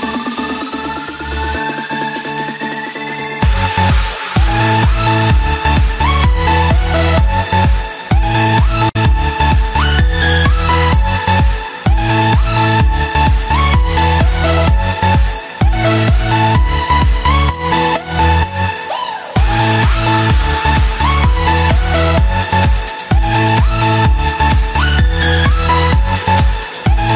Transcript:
(no speech)